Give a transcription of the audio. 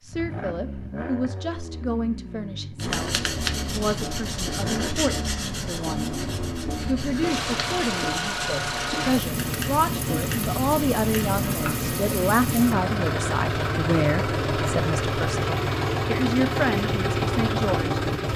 Sir Philip, who was just going to furnish his house, was a person of importance for one, who produced accordingly his book treasure, brought forth, and all the other young men stood laughing by the riverside. "Where," said Mr. Percival, "it was your friend, Mr. St. George,